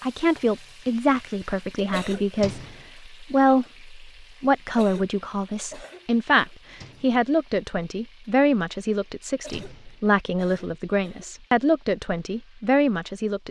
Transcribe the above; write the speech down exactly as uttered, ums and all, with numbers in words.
I can't feel exactly perfectly happy because, well, what color would you call this? In fact, he had looked at twenty very much as he looked at sixty, lacking a little of the grayness. Had looked at twenty very much as he looked at